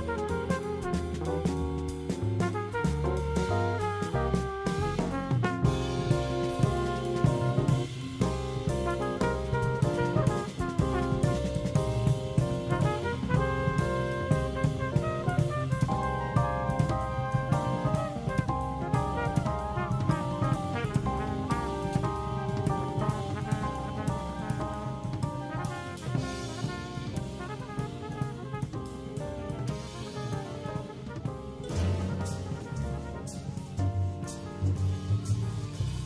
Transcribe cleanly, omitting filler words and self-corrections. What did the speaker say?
(no speech)